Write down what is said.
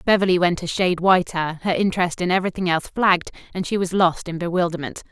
Beverly went a shade whiter, her interest in everything else flagged, and she was lost in bewilderment.